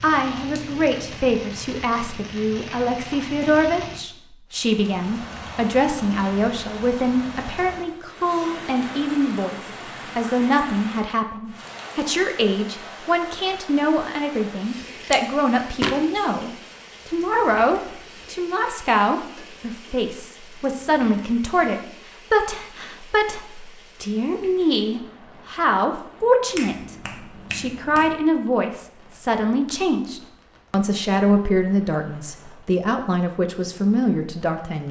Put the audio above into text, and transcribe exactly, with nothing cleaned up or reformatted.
"I have a great favor to ask of you, Alexey Fyodorovitch," she began, addressing Alyosha with an apparently calm and even voice, as though nothing had happened. "At your age one can't know everything that grown-up people know. Tomorrow... to Moscow..." Her face was suddenly contorted. "But... but... dear me, how fortunate!" she cried in a voice suddenly changed. Once a shadow appeared in the darkness, the outline of which was familiar to D'Artagnan.